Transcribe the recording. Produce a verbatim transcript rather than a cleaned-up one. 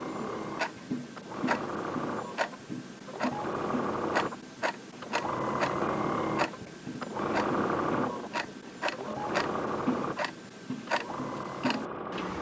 (no speech)